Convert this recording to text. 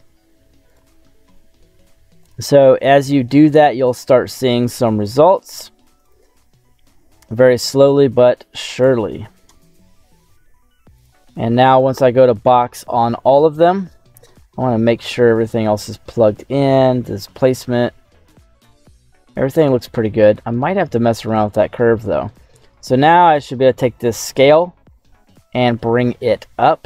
So as you do that, you'll start seeing some results. Very slowly but surely. And now once I go to box on all of them, I want to make sure everything else is plugged in. This placement, everything looks pretty good. I might have to mess around with that curve though. So now I should be able to take this scale and bring it up.